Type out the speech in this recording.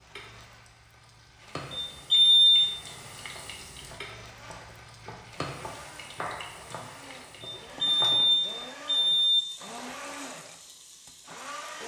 (no speech)